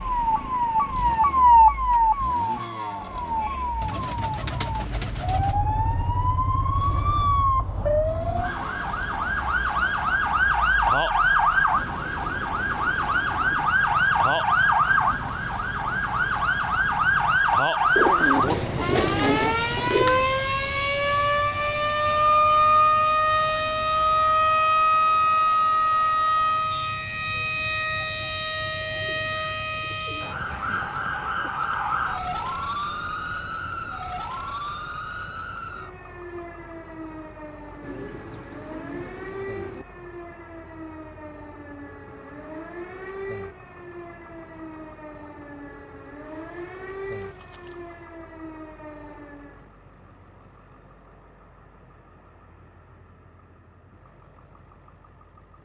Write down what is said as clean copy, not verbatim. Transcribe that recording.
(no speech)